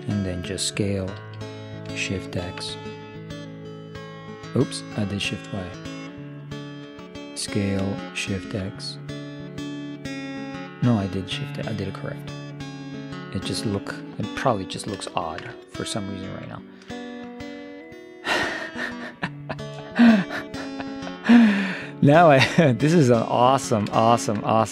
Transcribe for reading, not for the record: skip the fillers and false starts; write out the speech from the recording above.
and then just scale, Shift X. Oops, I did Shift Y. Scale, Shift X. No, I did it correct. It probably just looks odd for some reason right now. Now this is an awesome